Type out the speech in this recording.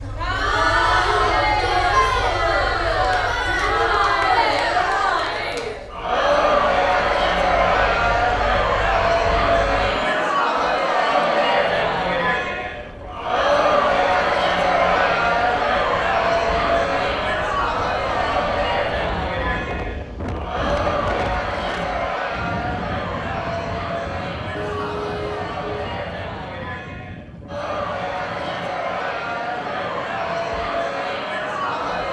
(no speech)